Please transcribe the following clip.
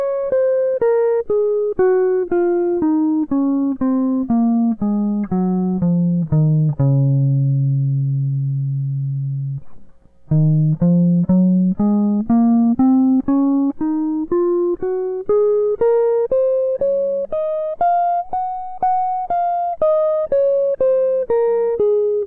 (no speech)